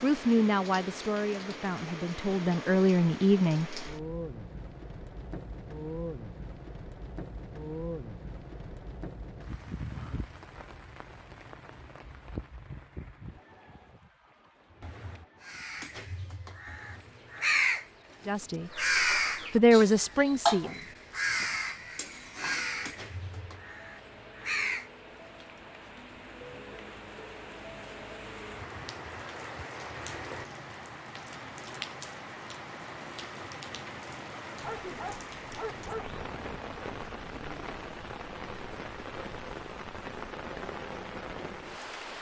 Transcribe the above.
Ruth knew now why the story of the fountain had been told them earlier in the evening. Dusty, for there was a spring seat.